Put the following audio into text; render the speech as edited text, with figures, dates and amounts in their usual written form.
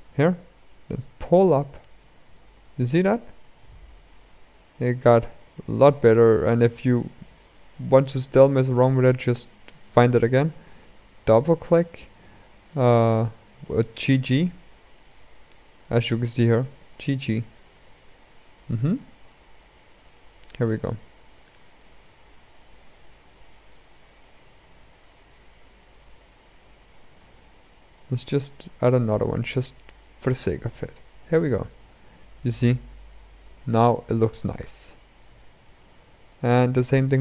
here, then pull up. You see that? It got a lot better, and if you want to still mess around with it, just find it again. Double click GG, as you can see here, GG. Here we go. Let's just add another one, just for the sake of it. Here we go. You see, now it looks nice. And the same thing